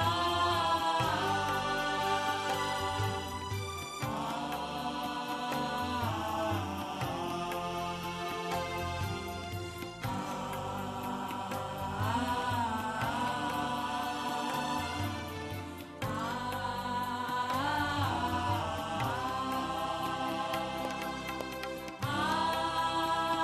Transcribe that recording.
(no speech)